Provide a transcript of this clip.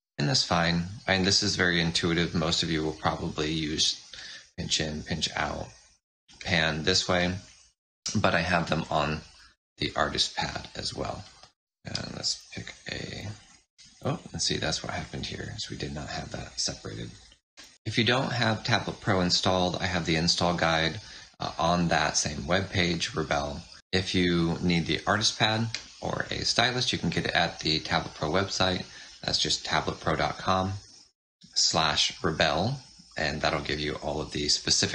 And that's fine. And this is very intuitive. Most of you will probably use pinch in, pinch out, pan this way, but I have them on the artist pad as well. And let's pick let's see, that's what happened here, is we did not have that separated. If you don't have Tablet Pro installed, I have the install guide on that same web page, Rebelle. If you need the artist pad or a stylus, you can get it at the Tablet Pro website. That's just tabletpro.com/Rebelle, and that'll give you all of the specific